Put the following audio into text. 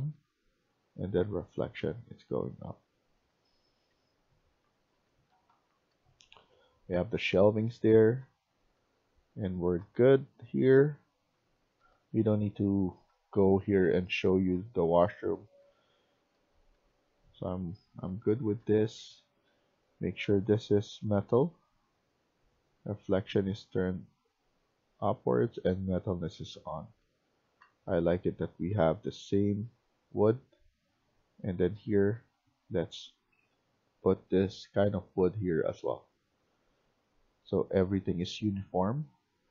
and then reflection is going up. We have the shelvings there, and we're good here. We don't need to go here and show you the washroom. So I'm good with this. Make sure this is metal. Reflection is turned upwards and metalness is on. I like it that we have the same wood. And then here, let's put this kind of wood here as well. So everything is uniform.